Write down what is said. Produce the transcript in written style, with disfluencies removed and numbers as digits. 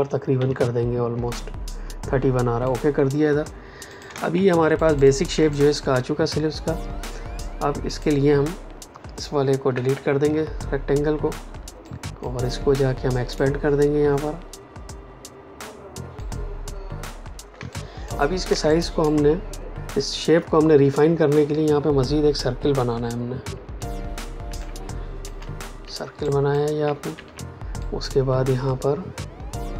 तकरीबन कर देंगे, ऑलमोस्ट 31 आ रहा है। ओके कर दिया इधर। अभी हमारे पास बेसिक शेप जो है इसका आ चुका स्लिप्स का। अब इसके लिए हम इस वाले को डिलीट कर देंगे रेक्टेंगल को, और इसको जाके हम एक्सपेंड कर देंगे यहाँ पर। अभी इसके साइज़ को हमने, इस शेप को हमने रिफाइन करने के लिए यहाँ पे मज़ीद एक सर्किल बनाना है। हमने सर्किल बनाया है ये आपने। उसके बाद यहाँ पर